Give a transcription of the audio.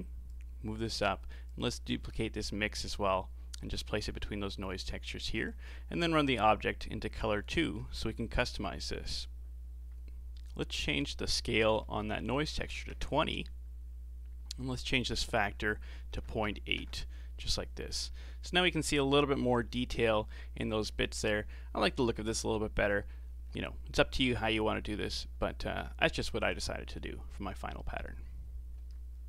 move this up. And let's duplicate this mix as well and just place it between those noise textures here, and then run the object into color 2 so we can customize this. Let's change the scale on that noise texture to 20, and let's change this factor to 0.8, just like this. So now we can see a little bit more detail in those bits there. I like the look of this a little bit better. You know, it's up to you how you want to do this, but that's just what I decided to do for my final pattern.